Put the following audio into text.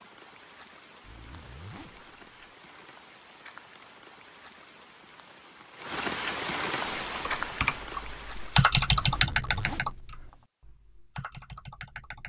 (no speech)